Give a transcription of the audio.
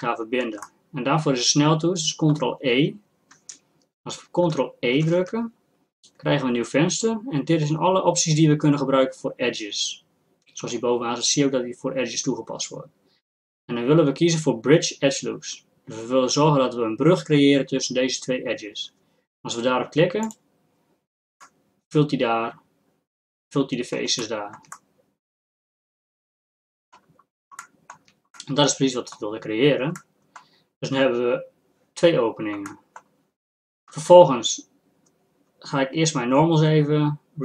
gaan verbinden. En daarvoor is de sneltoets, dus Ctrl-E. Als we Ctrl-E drukken, krijgen we een nieuw venster. En dit zijn alle opties die we kunnen gebruiken voor edges. Zoals hier bovenaan zie je ook dat die voor edges toegepast wordt. En dan willen we kiezen voor Bridge Edge Loops. Dus we willen zorgen dat we een brug creëren tussen deze twee edges. Als we daarop klikken, vult hij de faces daar. En dat is precies wat we wilden creëren. Dus nu hebben we twee openingen. Vervolgens ga ik eerst mijn normals even